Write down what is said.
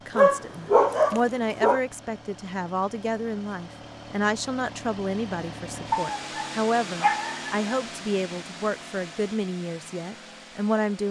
constantly, more than I ever expected to have altogether in life, and I shall not trouble anybody for support. However, I hope to be able to work for a good many years yet, and what I'm doing